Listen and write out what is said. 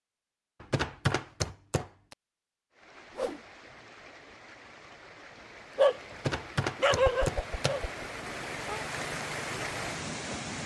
(no speech)